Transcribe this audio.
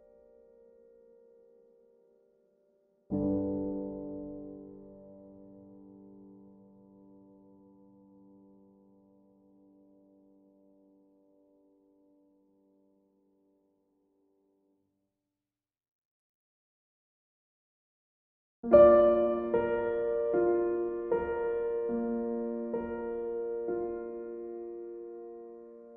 (no speech)